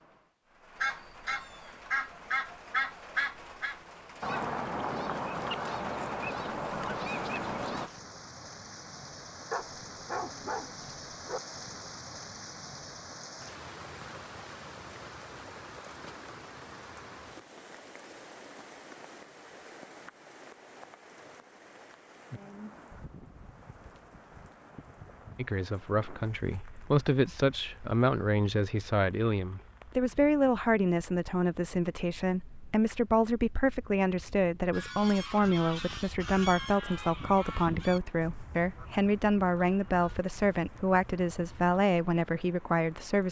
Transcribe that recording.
Acres of rough country, most of it such a mountain range as he saw at Ilium. There was very little heartiness in the tone of this invitation, and Mr. Balderby perfectly understood that it was only a formula which Mr. Dunbar felt himself called upon to go through. Henry Dunbar rang the bell for the servant who acted as his valet whenever he required the services